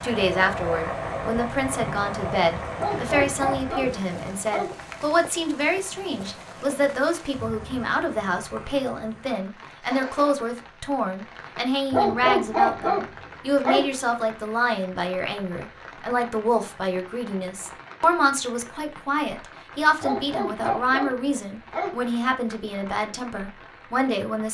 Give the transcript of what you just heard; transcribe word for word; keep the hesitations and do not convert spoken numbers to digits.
Two days afterward, when the prince had gone to bed, the fairy suddenly appeared to him and said, but what seemed very strange was that those people who came out of the house were pale and thin, and their clothes were torn and hanging in rags about them. You have made yourself like the lion by your anger, and like the wolf by your greediness. The poor monster was quite quiet. He often beat him without rhyme or reason when he happened to be in a bad temper. One day, when the